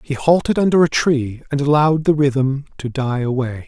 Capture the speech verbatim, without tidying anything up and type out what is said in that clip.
He halted under a tree and allowed the rhythm to die away.